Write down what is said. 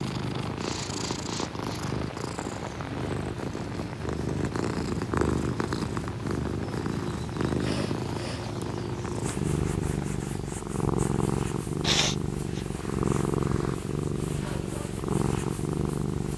(no speech)